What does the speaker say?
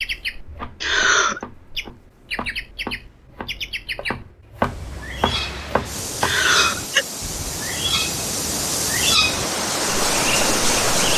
(no speech)